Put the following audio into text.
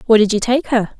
What did you take her?